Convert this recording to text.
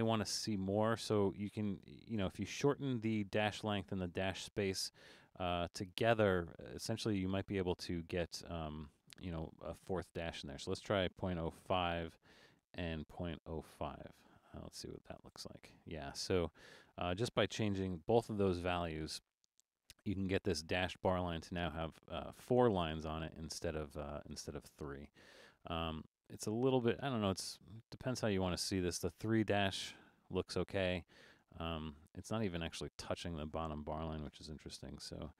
want to see more, so you can, if you shorten the dash length and the dash space together, essentially you might be able to get a fourth dash in there. So let's try 0.05 and 0.05. Let's see what that looks like. Yeah, so just by changing both of those values, you can get this dashed bar line to now have 4 lines on it instead of 3. It's a little bit, I don't know, it depends how you want to see this. The 3 dash looks okay. It's not even actually touching the bottom bar line, which is interesting. So